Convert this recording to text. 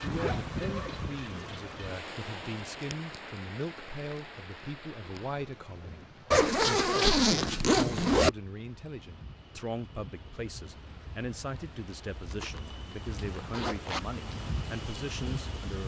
Pure and thin cream, as it were, that had been skimmed from the milk pail of the people of a wider colony. Ordinary intelligent, thronged public places, and incited to this deposition because they were hungry for money and positions under